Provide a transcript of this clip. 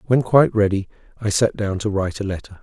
When quite ready, I sat down to write a letter.